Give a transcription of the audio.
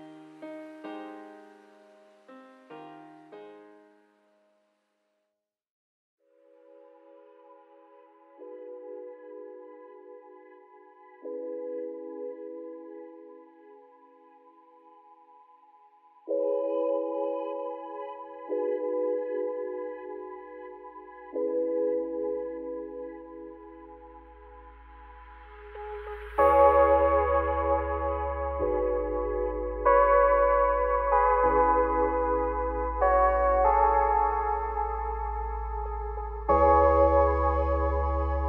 (no speech)